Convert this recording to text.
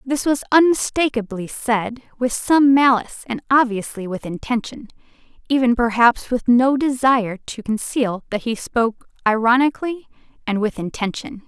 This was unmistakably said with some malice and obviously with intention, even perhaps with no desire to conceal that he spoke ironically and with intention.